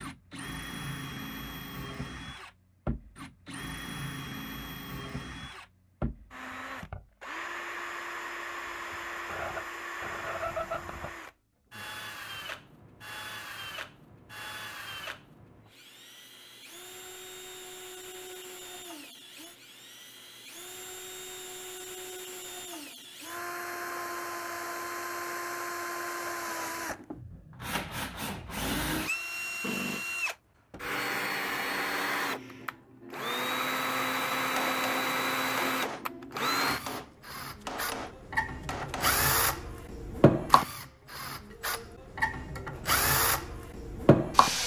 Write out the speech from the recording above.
(no speech)